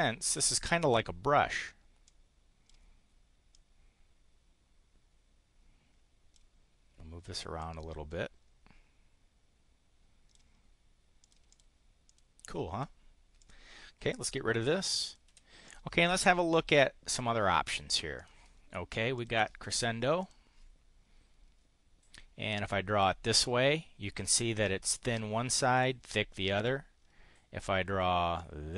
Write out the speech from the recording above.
sense, this is kind of like a brush. I'll move this around a little bit. Cool, huh? Okay, let's get rid of this. Okay, and let's have a look at some other options here. Okay, we got crescendo. And if I draw it this way, you can see that it's thin one side, thick the other. If I draw